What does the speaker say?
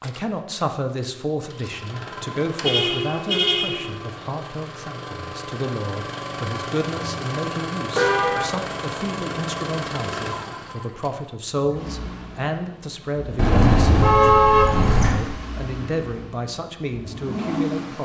I cannot suffer this 4th edition to go forth without an expression of heartfelt thankfulness to the Lord for his goodness in making use of such a feeble instrumentality for the profit of souls and the spread of evangelism, and endeavouring by such means to accumulate